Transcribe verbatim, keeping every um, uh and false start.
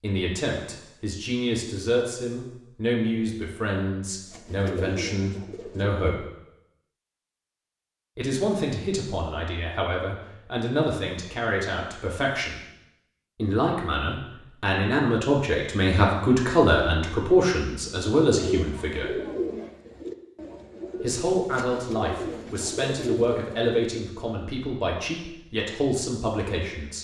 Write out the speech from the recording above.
In the attempt, his genius deserts him, no muse befriends, no invention, no hope. It is one thing to hit upon an idea, however, and another thing to carry it out to perfection. In like manner, an inanimate object may have good colour and proportions as well as a human figure. His whole adult life was spent in the work of elevating the common people by cheap yet wholesome publications.